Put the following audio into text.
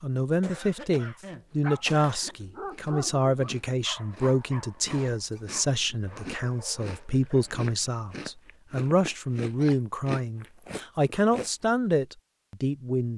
On November 15th, Lunacharsky, Commissar of Education, broke into tears at the session of the Council of People's Commissars and rushed from the room crying, "I cannot stand it!" Deep wind